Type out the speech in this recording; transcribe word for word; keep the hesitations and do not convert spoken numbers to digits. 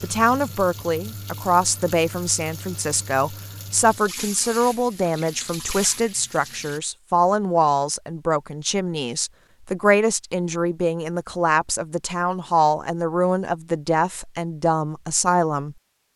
The town of Berkeley, across the bay from San Francisco, suffered considerable damage from twisted structures, fallen walls, and broken chimneys, the greatest injury being in the collapse of the town hall and the ruin of the deaf and dumb asylum.